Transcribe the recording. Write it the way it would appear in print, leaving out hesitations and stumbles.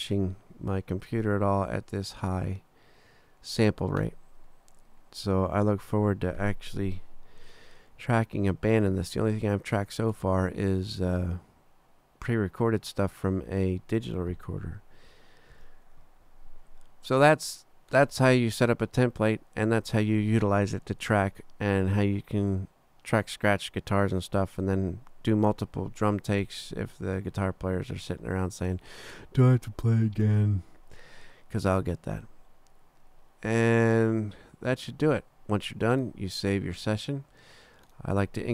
my computer at all at this high sample rate. So I look forward to actually tracking a band in this. The only thing I've tracked so far is pre-recorded stuff from a digital recorder. So that's how you set up a template, and that's how you utilize it to track, and how you can track scratch guitars and stuff, and then do multiple drum takes if the guitar players are sitting around saying, do I have to play again? Because I'll get that. And that should do it. Once you're done, you save your session. I like to